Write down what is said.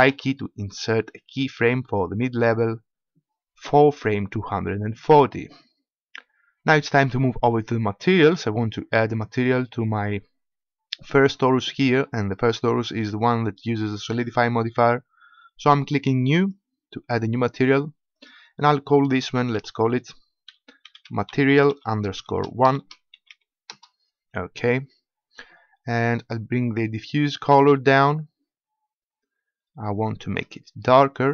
I key to insert a keyframe for the mid-level for frame 240. Now it's time to move over to the materials. I want to add a material to my first torus here, and the first torus is the one that uses the solidify modifier. So I'm clicking new to add a new material, and I'll call this one, let's call it material_1. Okay, and I'll bring the diffuse color down. I want to make it darker.